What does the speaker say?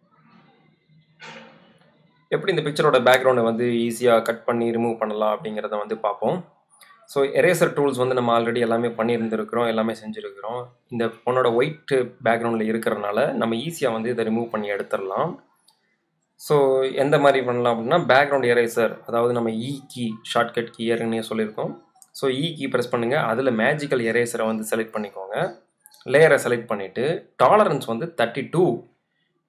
எப்படி இந்த பிக்சரோட பேக்ரவுண்டை வந்து ஈஸியாக கட் பண்ணி ரிமூவ் பண்ணலாம் அப்படிங்கிறத வந்து பார்ப்போம். ஸோ எரேசர் டூல்ஸ் வந்து நம்ம ஆல்ரெடி எல்லாமே பண்ணியிருந்துருக்கிறோம், எல்லாமே செஞ்சுருக்கிறோம். இந்த பொண்ணோட ஒயிட் பேக்ரவுண்டில் இருக்கிறனால நம்ம ஈஸியாக வந்து இதை ரிமூவ் பண்ணி எடுத்துடலாம். ஸோ எந்த மாதிரி பண்ணலாம் அப்படின்னா, பேக்ரவுண்ட் எரேசர், அதாவது நம்ம இ கீ ஷார்ட்கட் கீ ஏற்கனவே சொல்லியிருக்கோம். ஸோ இ கீ ப்ரெஸ் பண்ணுங்கள், அதில் மேஜிக்கல் எரேசரை வந்து செலக்ட் பண்ணிக்கோங்க. லேயரை செலக்ட் பண்ணிவிட்டு டாலரன்ஸ் வந்து 32